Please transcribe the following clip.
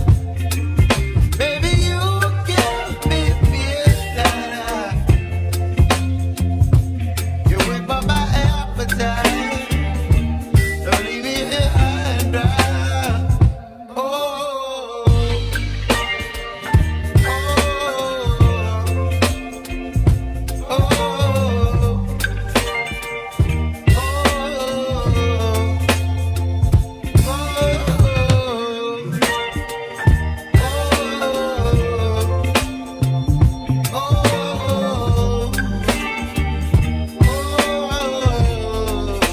(no speech)